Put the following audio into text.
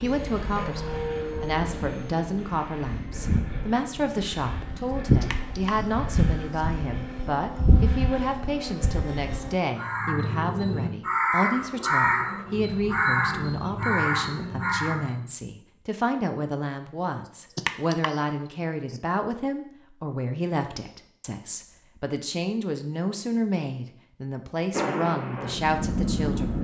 He went to a coppersmith, and asked for a dozen copper lamps. The master of the shop told him he had not so many by him, but if he would have patience till the next day, he would have them ready. On his return, he had recourse to an operation of geomancy, to find out where the lamp was, whether Aladdin carried it about with him, or where he left it. But the change was no sooner made than the place rung with the shouts of the children.